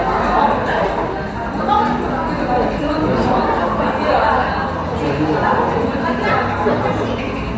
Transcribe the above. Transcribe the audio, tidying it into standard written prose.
(no speech)